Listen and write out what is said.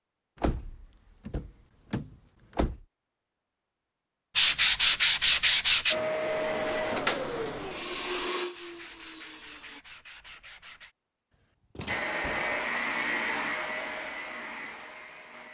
(no speech)